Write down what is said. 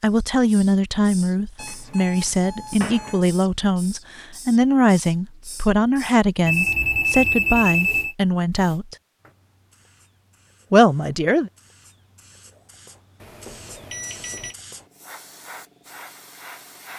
"I will tell you another time, Ruth," Mary said in equally low tones, and then rising, put on her hat again, said goodbye, and went out. "Well, my dear."